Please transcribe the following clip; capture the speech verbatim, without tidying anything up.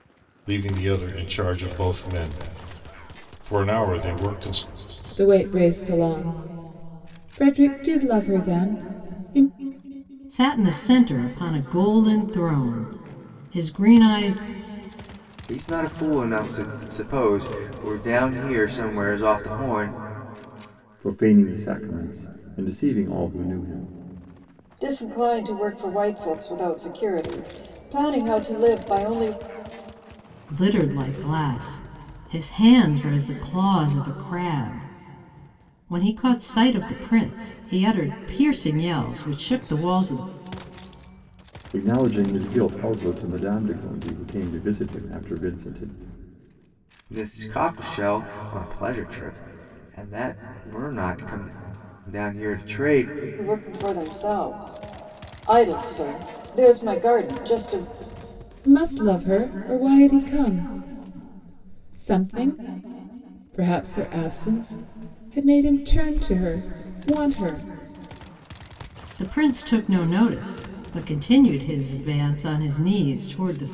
leaving the other in charge of both men. For an hour they worked and... The wait raced along. Frederick did love her then. In... Sat in the center upon a golden throne. His green eyes... He's not a fool enough to suppose we're down here somewheres off the Horn. Profaning the sacraments and deceiving all who knew him. Disinclined to work for white folks without security. Planning how to live by only... Glittered like glass. His hands were as the claws of a crab. When he caught sight of the prince, he uttered piercing yells which shook the walls of the... Acknowledging his guilt also to Madame de Gondy, who came to visit him after Vincent had... This cockleshell on a pleasure trip, and that we're not coming down here to trade. They're working for themselves. Idle, sir. There's my garden, just a... Must love her, or why had he come? Something, perhaps her absence, had made him turn to her, want her. The prince took no notice, but continued his advance on his knees toward the